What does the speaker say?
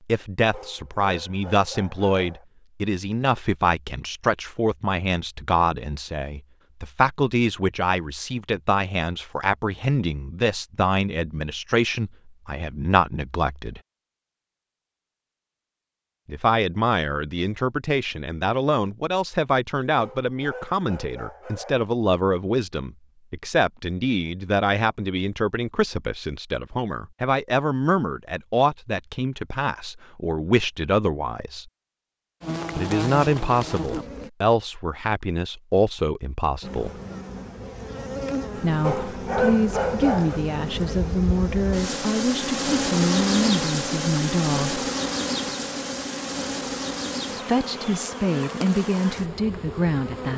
If death surprise me thus employed, it is enough if I can stretch forth my hands to God and say, the faculties which I received at thy hands for apprehending this thine administration I have not neglected. If I admire the interpretation and that alone, what else have I turned out but a mere commentator instead of a lover of wisdom? Except, indeed, that I happen to be interpreting Chrysippus instead of Homer. Have I ever murmured at aught that came to pass, or wished it otherwise? But it is not impossible, else were happiness also impossible. Now, please give me the ashes of the mortar, as I wish to keep them in remembrance of my dog. Fetched his spade and began to dig the ground at that